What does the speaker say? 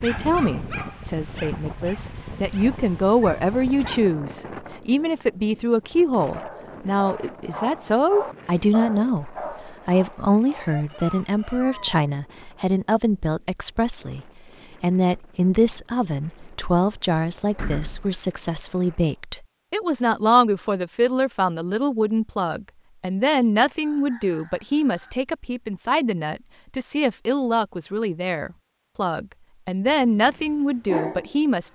"They tell me," says St. Nicholas, "that you can go wherever you choose, even if it be through a keyhole. Now, is that so?" "I do not know. I have only heard that an emperor of China had an oven built expressly, and that in this oven 12 jars like this were successfully baked." It was not long before the fiddler found the little wooden plug, and then nothing would do but he must take a peep inside the nut to see if ill luck was really there.